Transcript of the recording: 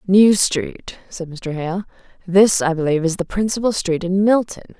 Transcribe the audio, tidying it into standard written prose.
"New Street," said Mr. Hale. "This, I believe, is the principal street in Milton.